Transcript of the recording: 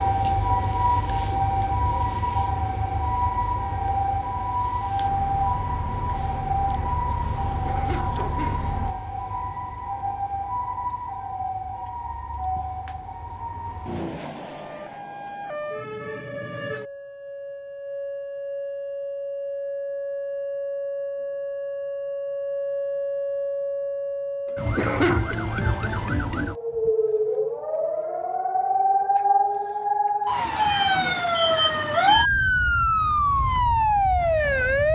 (no speech)